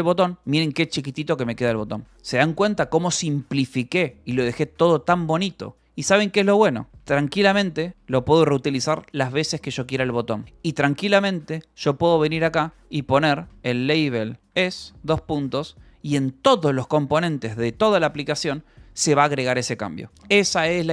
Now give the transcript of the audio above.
botón, miren qué chiquitito que me queda el botón. ¿Se dan cuenta cómo simplifiqué y lo dejé todo tan bonito? ¿Y saben qué es lo bueno? Tranquilamente lo puedo reutilizar las veces que yo quiera el botón. Y tranquilamente yo puedo venir acá y poner el label es, y en todos los componentes de toda la aplicación se va a agregar ese cambio. Esa es la